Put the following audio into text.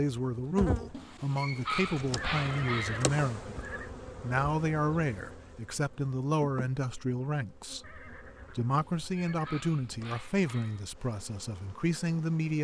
These were the rule among the capable pioneers of America. Now they are rare, except in the lower industrial ranks. Democracy and opportunity are favoring this process of increasing the media